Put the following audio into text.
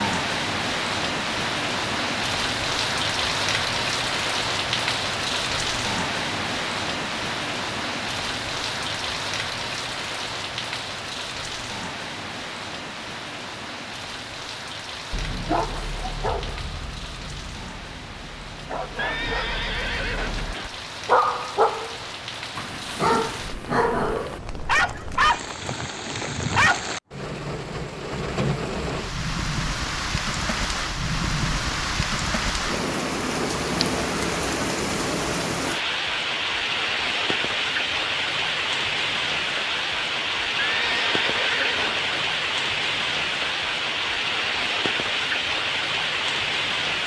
(no speech)